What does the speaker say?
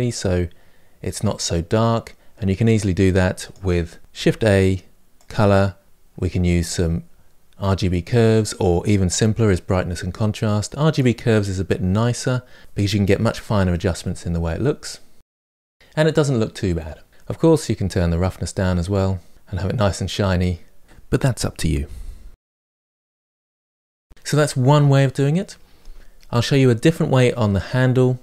so it's not so dark, and you can easily do that with Shift A, color. We can use some RGB curves, or even simpler is brightness and contrast. RGB curves is a bit nicer because you can get much finer adjustments in the way it looks, and it doesn't look too bad. Of course, you can turn the roughness down as well and have it nice and shiny, but that's up to you. So that's one way of doing it. I'll show you a different way on the handle.